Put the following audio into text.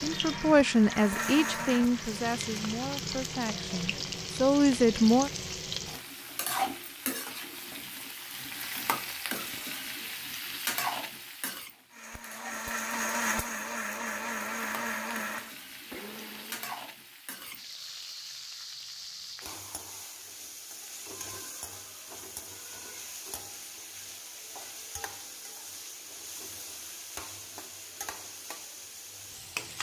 In proportion as each thing possesses more perfection, so is it more